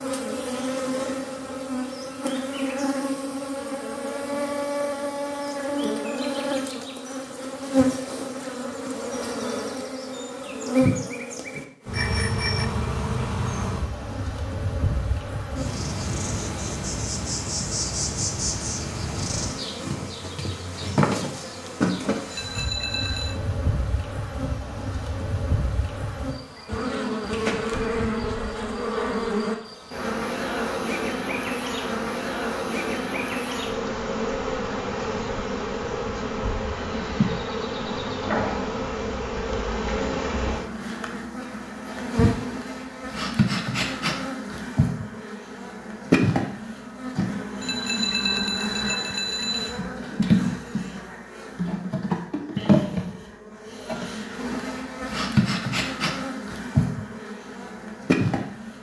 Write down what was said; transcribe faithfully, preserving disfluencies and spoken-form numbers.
(no speech)